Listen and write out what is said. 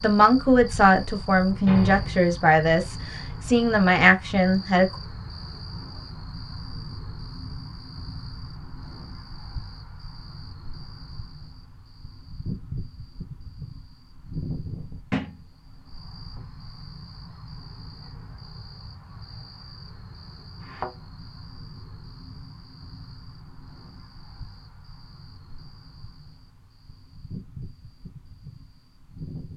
The monk who had sought to form conjectures by this, seeing that my action had